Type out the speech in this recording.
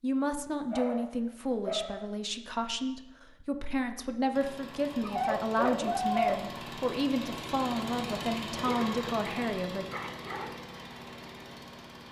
You must not do anything foolish, Beverly, she cautioned. Your parents would never forgive me if I allowed you to marry, or even to fall in love with any Tom, Dick, or Harry over